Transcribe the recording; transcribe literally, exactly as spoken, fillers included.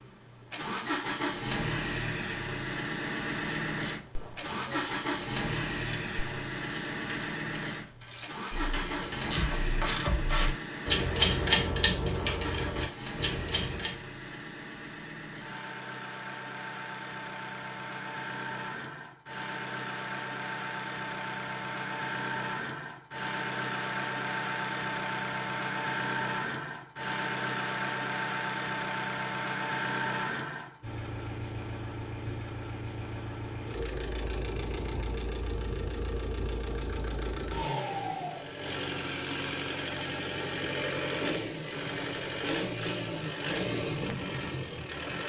(no speech)